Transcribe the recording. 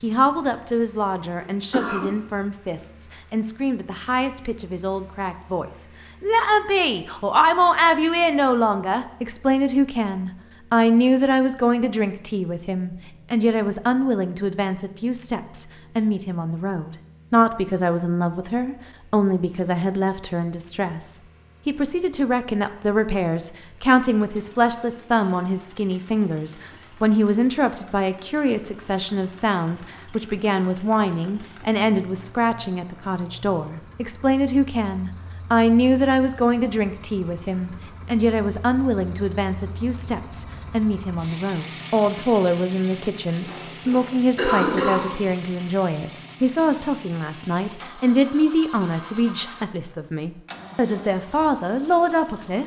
He hobbled up to his lodger and shook his infirm fists and screamed at the highest pitch of his old cracked voice. "Let her be, or I won't have you here no longer." Explain it who can. I knew that I was going to drink tea with him, and yet I was unwilling to advance a few steps and meet him on the road. Not because I was in love with her, only because I had left her in distress. He proceeded to reckon up the repairs, counting with his fleshless thumb on his skinny fingers, when he was interrupted by a curious succession of sounds which began with whining and ended with scratching at the cottage door. Explain it who can. I knew that I was going to drink tea with him, and yet I was unwilling to advance a few steps and meet him on the road. Old Toller was in the kitchen, smoking his pipe without appearing to enjoy it. He saw us talking last night, and did me the honour to be jealous of me. Heard of their father, Lord Uppercliff?